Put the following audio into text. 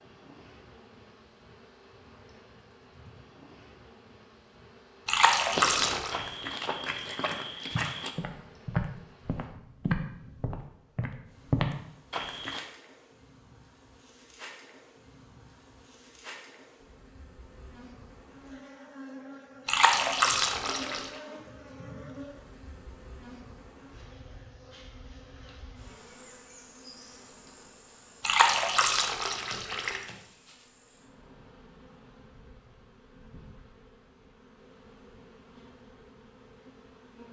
(no speech)